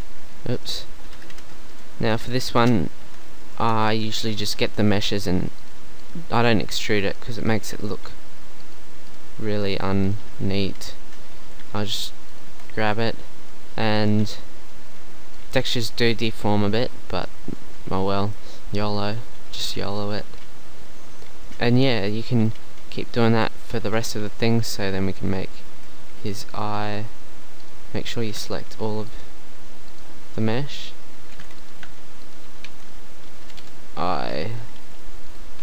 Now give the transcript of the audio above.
Oops. Now for this one, I usually just get the meshes and I don't extrude it because it makes it look really unneat. I'll just grab it, and textures do deform a bit, but oh well, YOLO, just YOLO it. And yeah, you can keep doing that for the rest of the things, so then we can make his eye. Make sure you select all of the mesh. Eye.